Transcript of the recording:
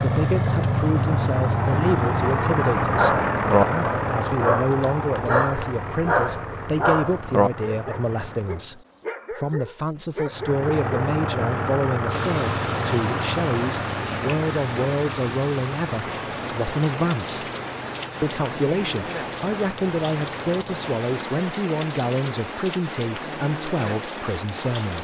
The bigots had proved themselves unable to intimidate us, and, as we were no longer at the mercy of printers, they gave up the idea of molesting us. From the fanciful story of the Magi following a star to Shelley's "World on worlds are rolling ever," what an advance! With calculation, I reckoned that I had still to swallow 21 gallons of prison tea and 12 prison sermons.